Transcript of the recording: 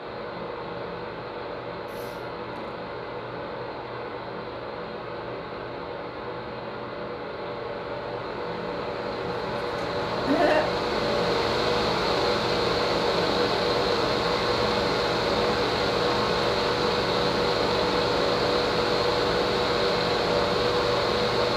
(no speech)